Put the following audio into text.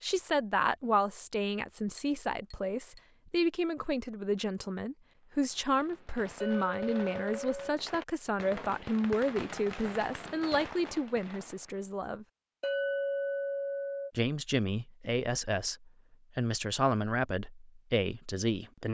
She said that, while staying at some seaside place, they became acquainted with a gentleman, whose charm of person, mind, and manners was such that Cassandra thought him worthy to possess and likely to win her sister's love. James Jimmy, A.S.S., and Mr. Solomon Rapid, A to Z.